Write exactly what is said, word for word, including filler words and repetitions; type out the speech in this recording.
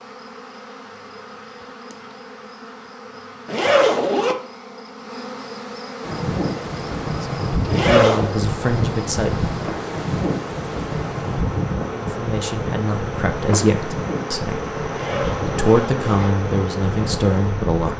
Earlier was a French website. Information had not crept as yet. Toward the common there was nothing stirring but a lot